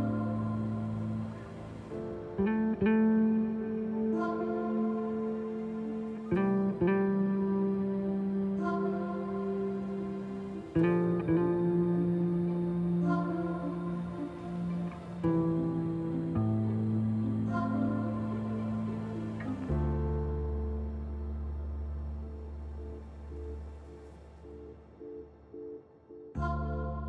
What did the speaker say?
(no speech)